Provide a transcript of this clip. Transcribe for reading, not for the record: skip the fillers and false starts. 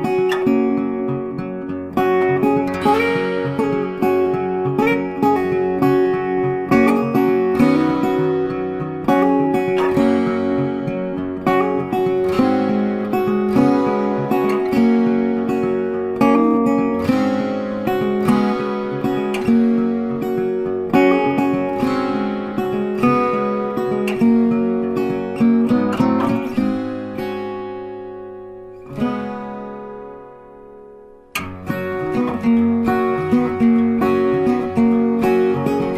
(no speech)